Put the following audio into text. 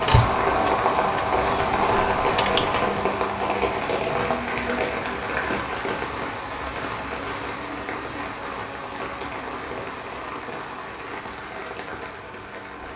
(no speech)